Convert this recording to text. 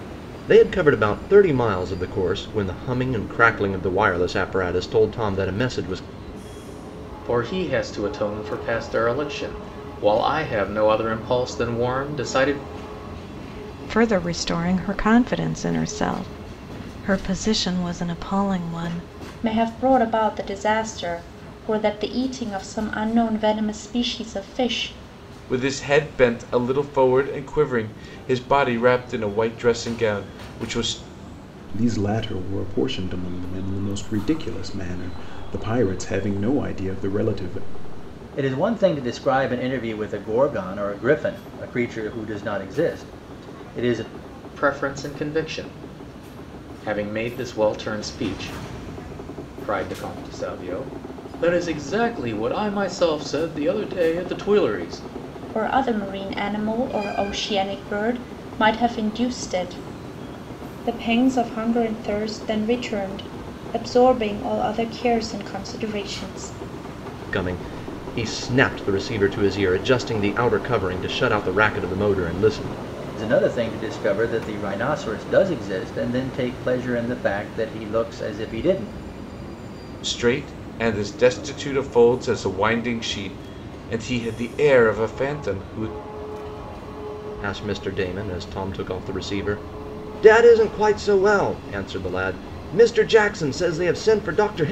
They had covered about 30 miles of the course when the humming and crackling of the wireless apparatus told Tom that a message was... For he has to atone for past dereliction, while I have no other impulse than warm, decided... Further restoring her confidence in herself. Her position was an appalling one. May have brought about the disaster, or that the eating of some unknown venomous species of fish. With his head bent a little forward and quivering, his body wrapped in a white dressing gown, which was... These latter were apportioned among them in the most ridiculous manner, the pirates having no idea of the relative... It is one thing to describe an interview with a gorgon or a griffin, a creature who does not exist. It is a preference and conviction. Having made this well-turned speech, cried the Comte de Salvio, that is exactly what I myself said the other day at the Tuileries. Or other marine animal or oceanic bird might have induced it. The pangs of hunger and thirst then returned, absorbing all other cares and considerations. Gumming, he snapped the receiver to his ear, adjusting the outer covering to shut out the racket of the motor, and listened. It's another thing to discover that the rhinoceros does exist and then take pleasure in the fact that he looks as if he didn't. Straight and as destitute of folds as a winding sheet, and he had the air of a phantom who... asked Mr. Damon as Tom took off the receiver. Dad isn't quite so well, answered the lad. Mr. Jackson says they have sent for Dr.